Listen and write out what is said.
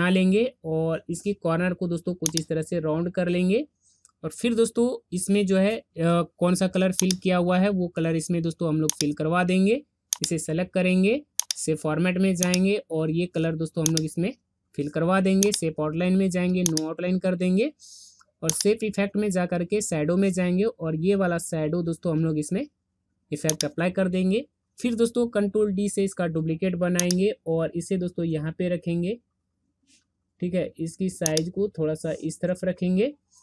बना लेंगे और इसके कॉर्नर को दोस्तों कुछ इस तरह से राउंड कर लेंगे। और फिर दोस्तों इसमें जो है कौन सा कलर फिल किया हुआ है वो कलर इसमें दोस्तों हम लोग फिल करवा देंगे। इसे सेलेक्ट करेंगे, सेव फॉर्मेट में जाएंगे और ये कलर दोस्तों हम लोग इसमें फिल करवा देंगे। सेव आउटलाइन में जाएंगे, नो आउटलाइन कर देंगे और सेव इफेक्ट में जा करके शैडो में जाएंगे और ये वाला शैडो दोस्तों हम लोग इसमें इफेक्ट अप्लाई कर देंगे। फिर दोस्तों कंट्रोल डी से इसका डुप्लीकेट बनाएंगे और इसे दोस्तों यहाँ पे रखेंगे। ठीक है, इसकी साइज को थोड़ा सा इस तरफ रखेंगे